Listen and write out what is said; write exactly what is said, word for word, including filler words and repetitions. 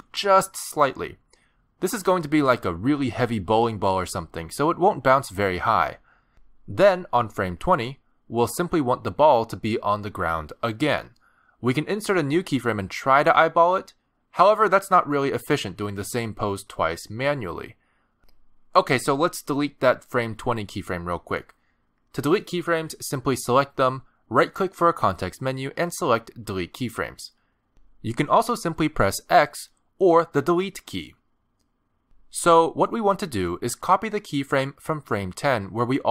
just slightly. This is going to be like a really heavy bowling ball or something, so it won't bounce very high. Then, on frame twenty, we'll simply want the ball to be on the ground again. We can insert a new keyframe and try to eyeball it. However, that's not really efficient doing the same pose twice manually. Okay, so let's delete that frame twenty keyframe real quick. To delete keyframes, simply select them, right-click for a context menu, and select Delete Keyframes. You can also simply press X or the Delete key. So what we want to do is copy the keyframe from frame ten where we